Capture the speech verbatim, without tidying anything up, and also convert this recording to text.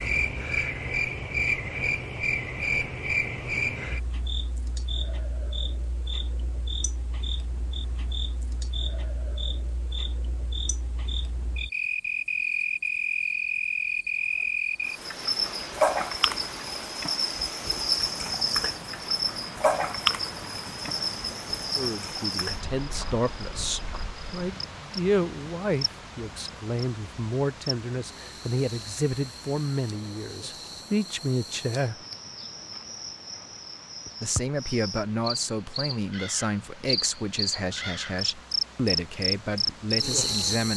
To the intense darkness. "My dear wife," he exclaimed with more tenderness than he had exhibited for many years. "Reach me a chair." The same appeared, but not so plainly, in the sign for X, which is hash hash hash letter K, but let us examine